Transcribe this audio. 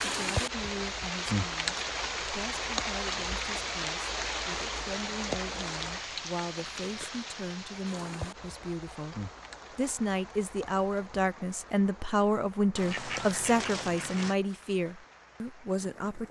He gathered Maria and his arms, pressed her head against his breast with a trembling old hand, while the face he turned to the morning was beautiful. This night is the hour of darkness and the power of winter, of sacrifice and mighty fear. Was an opportunity